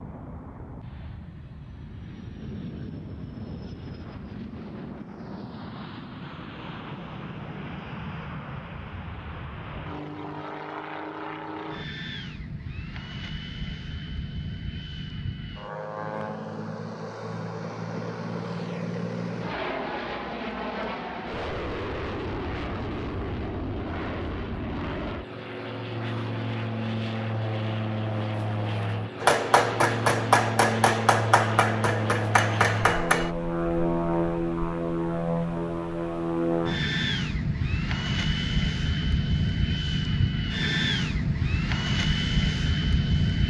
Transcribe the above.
(no speech)